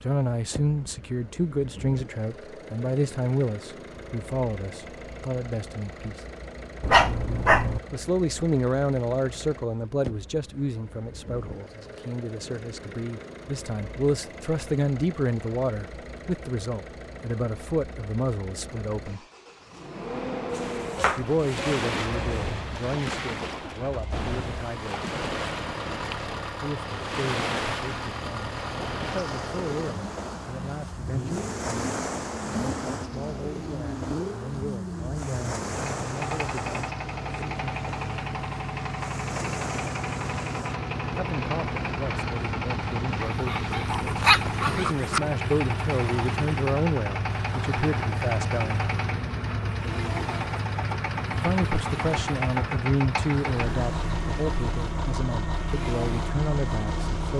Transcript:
John and I soon secured 2 good strings of trout, and by this time Willis, who followed us, thought it best to make peace. Was slowly swimming around in a large circle, and the blood was just oozing from its spout holes as it came to the surface to breathe. This time, Willis thrust the gun deeper into the water, with the result that about a foot of the muzzle was split open. The boys did as we were doing, drawing the skiff well up toward the tide rate. It was so early, and at last eventually, a small hole to land, and Willis lying down in the muzzle of the gun. Captain Coffin and Rex started to get into our boat. Taking a smashed boat in tow, we returned to our own whale, which appeared to be fast going. Finally puts the question on agreeing to or adopt the whole paper as a month. The below, we turn on their backs and float